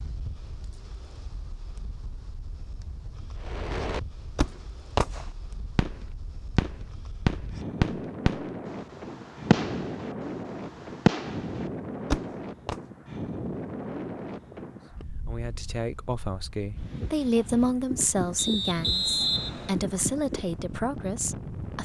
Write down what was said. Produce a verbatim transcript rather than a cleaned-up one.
To take off our ski. They lived among themselves in gangs, and to facilitate their progress,